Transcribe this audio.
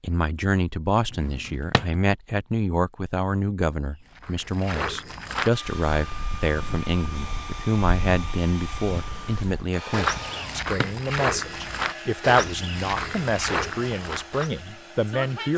In my journey to Boston this year, I met at New York with our new governor, Mr. Morris, just arrived there from England, with whom I had been before intimately acquainted. It's bringing the message. If that was not the message Grian was bringing, the men here